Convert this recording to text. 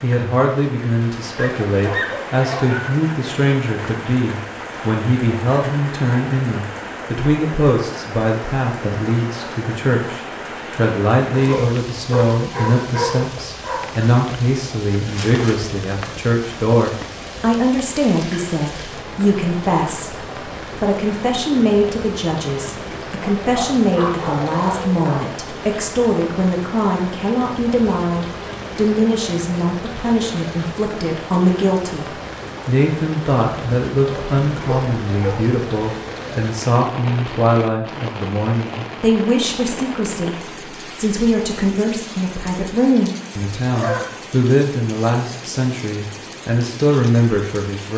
He had hardly begun to speculate as to who the stranger could be, when he beheld him turn inland, between the posts by the path that leads to the church, tread lightly over the snow and up the steps, and knock hastily and vigorously at the church door. "I understand," he said. "You confess. But a confession made to the judges, a confession made at the last moment, extorted when the crime cannot be denied, diminishes not the punishment inflicted on the guilty." Nathan thought that it looked uncommonly beautiful in the softening twilight of the morning. "They wish for secrecy, since we are to converse in a private room." In the town, who lived in the last century, and is still remembered for his